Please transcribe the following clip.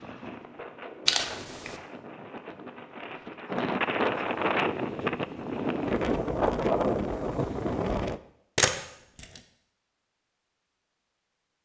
(no speech)